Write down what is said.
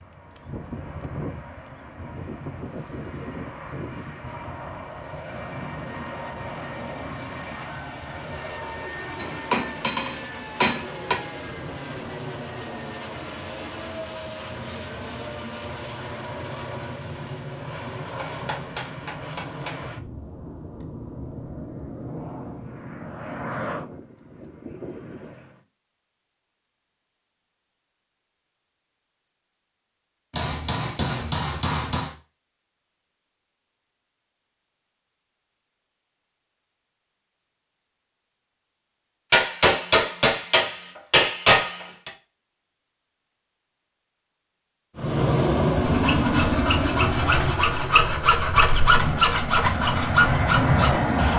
(no speech)